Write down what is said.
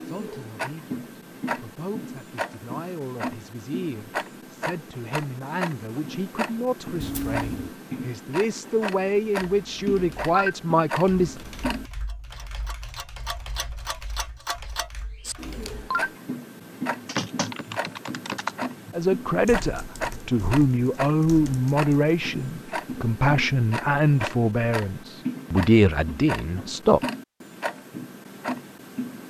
Sultan of Egypt, provoked at this denial of his vizier, said to him in anger which he could not restrain, "Is this the way in which you requite my condescension?" As a creditor to whom you owe moderation, compassion, and forbearance. Buddir ad-Din stopped.